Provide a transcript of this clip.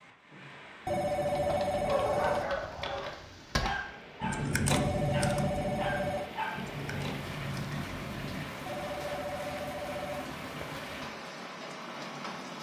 (no speech)